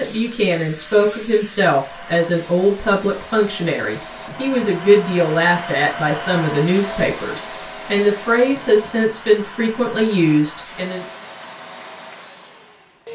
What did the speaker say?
Buchanan spoke of himself as an old public functionary. He was a good deal laughed at by some of the newspapers, and the phrase has since been frequently used in an